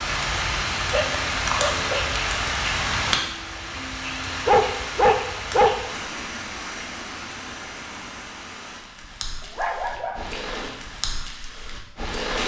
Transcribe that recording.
(no speech)